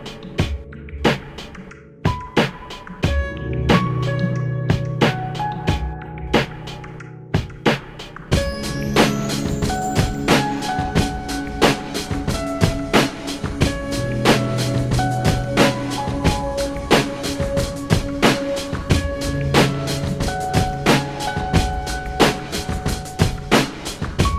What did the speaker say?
(no speech)